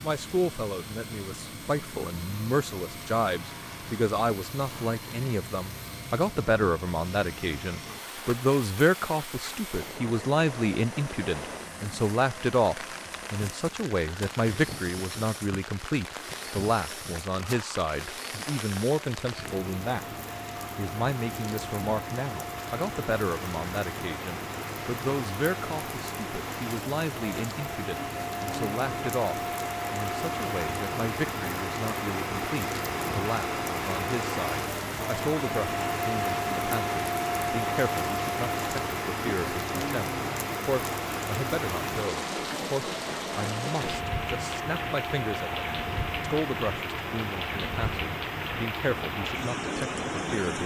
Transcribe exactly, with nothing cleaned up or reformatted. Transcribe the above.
My schoolfellows met me with spiteful and merciless jibes, because I was not like any of them. I got the better of him on that occasion, but though Zverkov was stupid, he was lively and impudent, and so laughed it off, and in such a way that my victory was not really complete. The laugh was on his side, and even more contemptible than that is my making this remark now. I got the better of him on that occasion, but though Zverkov was stupid, he was lively and impudent, and so laughed it off, and in such a way that my victory was not really complete. The laugh was on his side. I stole the brush that came into the pantry, being careful we should not detect it for fear of his contempt. Of course, I had better not go. Of course, I must just snap my fingers at them. I stole the brushes that came into the pantry, being careful we should not detect it for fear of his